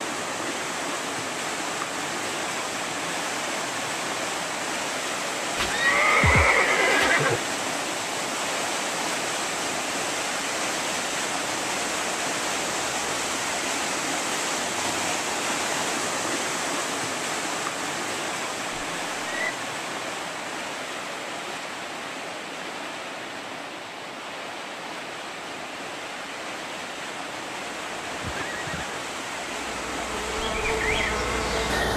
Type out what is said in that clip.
(no speech)